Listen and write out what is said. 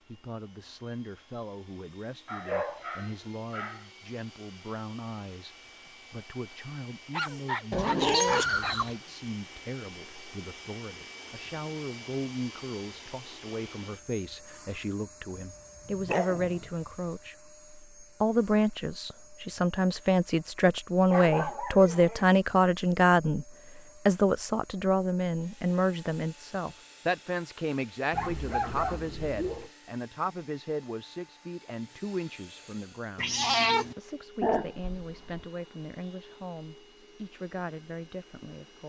He thought of the slender fellow who had rescued him and his large, gentle brown eyes. But to a child even those modest eyes might seem terrible with authority. A shower of golden curls tossed away from her face as she looked to him. It was ever ready to encroach. All the branches, she sometimes fancied, stretched one way, towards their tiny cottage and garden, as though it sought to draw them in and merge them in itself. That fence came exactly to the top of his head, and the top of his head was 6 feet and 2 inches from the ground. The 6 weeks they annually spent away from their English home, each regarded very differently, of course.